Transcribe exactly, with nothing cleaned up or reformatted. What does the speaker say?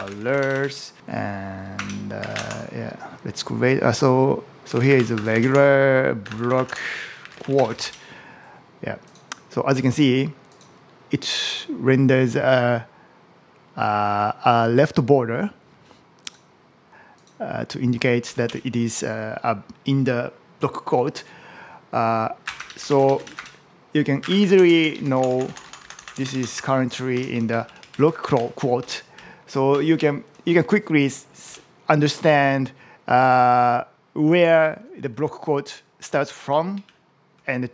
alerts, and uh, yeah, let's go wait. Uh, so so here is a regular block quote. Yeah, so as you can see, it renders a, a, a left border uh, to indicate that it is uh, uh, in the block quote. Uh, so you can easily know this is currently in the block quote. So you can you can quickly understand uh, where the block quote starts from and